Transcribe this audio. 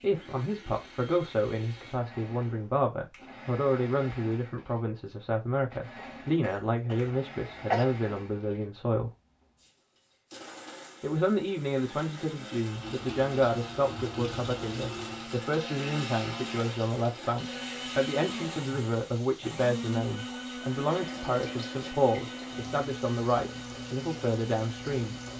If, on his part, Fragoso, in his capacity of wandering barber, had already run through the different provinces of South America, Lina, like her young mistress, had never been on Brazilian soil. It was on the evening of the 25th of June that the jangada stopped before Tabatinga, the first Brazilian town situated on the left bank, at the entrance of the river of which it bears the name, and belonging to the parish of St. Paul's, established on the right, a little further downstream.